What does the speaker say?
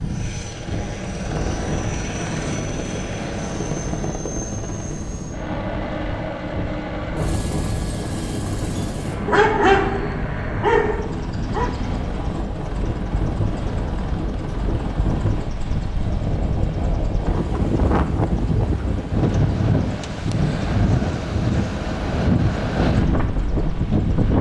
(no speech)